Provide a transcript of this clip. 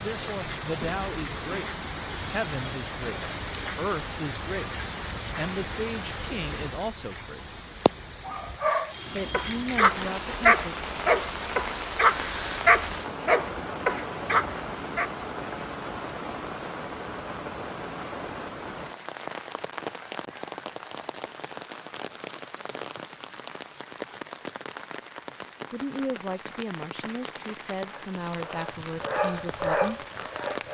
Therefore, the Tao is great, heaven is great, earth is great, and the sage king is also great. It's been known throughout the country. Wouldn't you have liked to be a Marchioness? He said some hours afterwards to Mrs. Gordon.